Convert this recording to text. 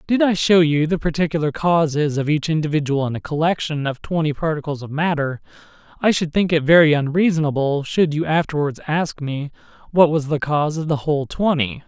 Did I show you the particular causes of each individual in a collection of 20 particles of matter, I should think it very unreasonable should you afterwards ask me what was the cause of the whole 20.